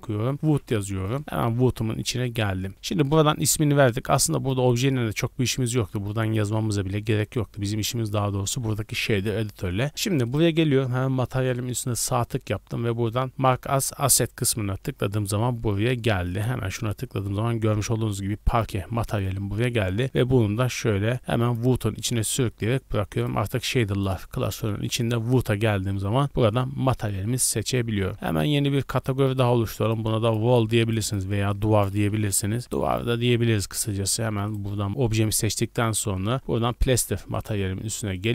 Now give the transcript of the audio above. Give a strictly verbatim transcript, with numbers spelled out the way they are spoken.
okuyorum. Wood yazıyorum. Hemen Wood'umun içine geldim. Şimdi buradan ismini verdik. Aslında burada objeyle de çok bir işimiz yoktu. Buradan yazmamıza bile gerek yoktu. Bizim işimiz daha doğrusu buradaki shader editörle. Şimdi buraya geliyorum. Hemen materyalimin üstüne sağ tık yaptım ve buradan Mark as Asset kısmına tıkladığım zaman buraya geldi. Hemen şuna tıkladığım zaman görmüş olduğunuz gibi parke materyalim buraya geldi ve bunu da şöyle hemen Wood'un içine sürükleyerek bırakıyorum. Artık shader'lar klasörünün içinde Wood'a geldiğim zaman buradan materyalimi seçebiliyorum. Hemen yeni bir kategori daha oluşturalım. Buna da wall diyebilirsiniz veya duvar diyebilirsiniz. Duvar da diyebiliriz kısacası. Hemen buradan objemi seçtikten sonra buradan plaster materyalimin üstüne geliyorum.